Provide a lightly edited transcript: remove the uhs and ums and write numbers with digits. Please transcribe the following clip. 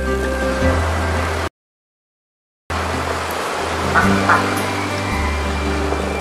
(no speech)